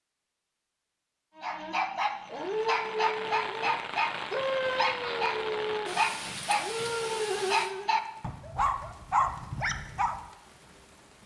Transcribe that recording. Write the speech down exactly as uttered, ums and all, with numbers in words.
(no speech)